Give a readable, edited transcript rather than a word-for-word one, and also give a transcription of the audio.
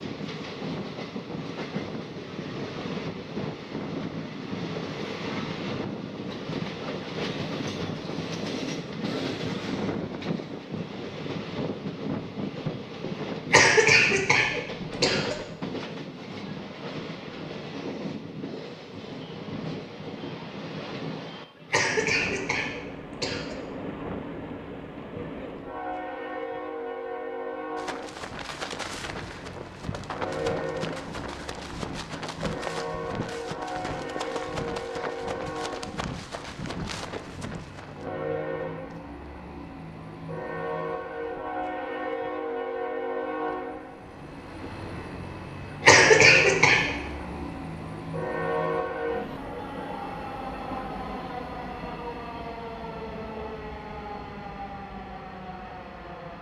(no speech)